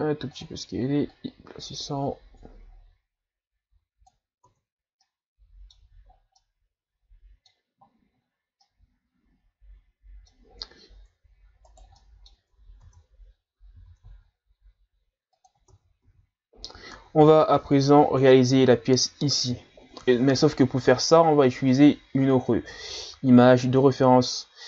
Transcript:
un tout petit peu scaler, placer ça en haut. On va à présent réaliser la pièce ici. Mais sauf que pour faire ça, on va utiliser une autre image de référence.